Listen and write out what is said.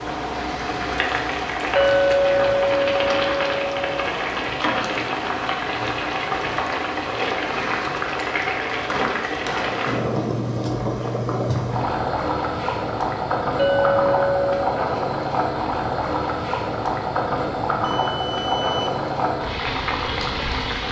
(no speech)